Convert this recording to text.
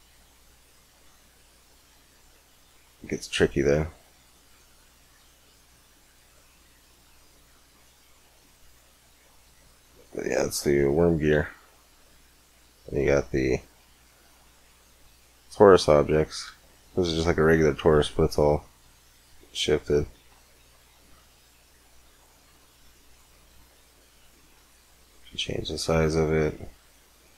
It gets tricky though. But yeah, it's the worm gear. And you got the torus objects. This is just like a regular torus, but it's all shifted. You change the size of it.